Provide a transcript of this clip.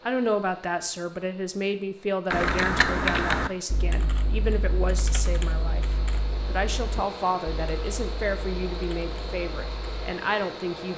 I don't know about that, sir, but it has made me feel that I daren't go down that place again, even if it was to save my life. But I shall tell Father that it isn't fair for you to be made the favorite, and I don't think you